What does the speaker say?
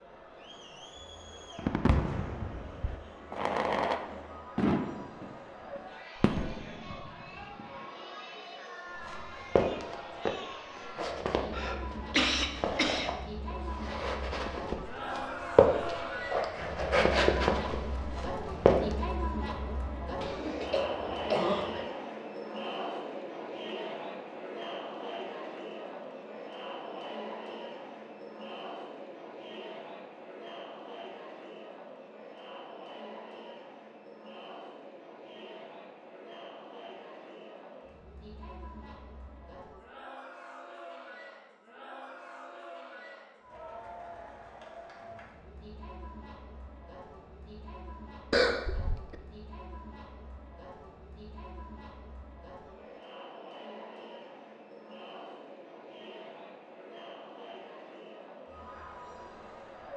(no speech)